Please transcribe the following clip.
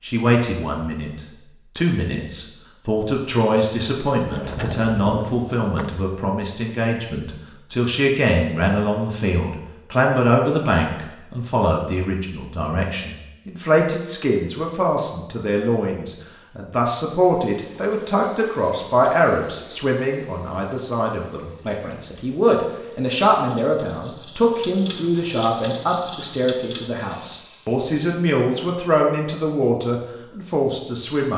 She waited 1 minute, 2 minutes, thought of Troy's disappointment at her non-fulfillment of a promised engagement, till she again ran along the field, clambered over the bank, and followed the original direction. Inflated skins were fastened to their loins, and thus supported, they were tugged across by Arabs swimming on either side of them. My friend said he would, and the shopman thereupon took him through the shop and up the staircase of the house. Horses and mules were thrown into the water and forced to swim